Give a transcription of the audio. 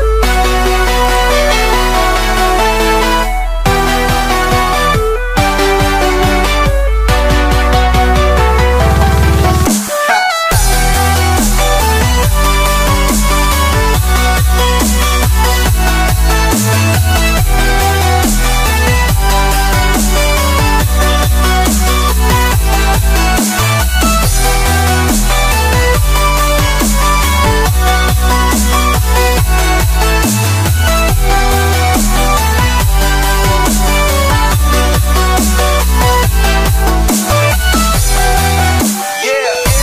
(no speech)